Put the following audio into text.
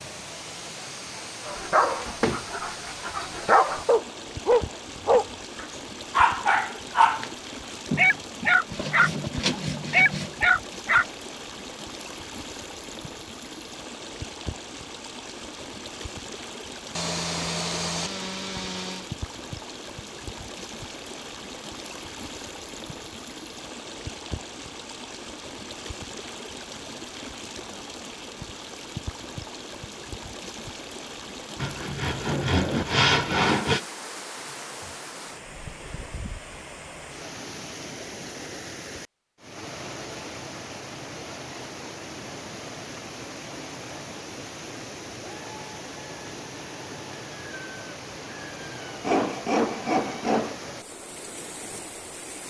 (no speech)